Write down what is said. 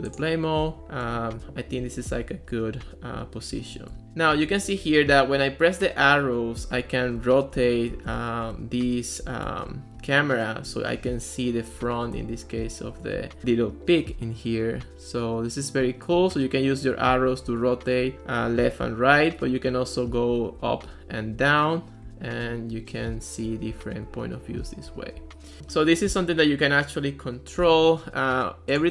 the play mode. I think this is like a good position. Now you can see here that when I press the arrows, I can rotate this camera so I can see the front, in this case, of the little pig in here. So this is very cool. So you can use your arrows to rotate left and right, but you can also go up and down, and you can see different point of views this way. So this is something that you can actually control. Every